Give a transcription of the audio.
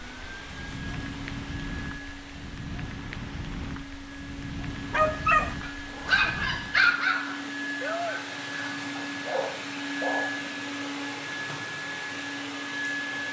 (no speech)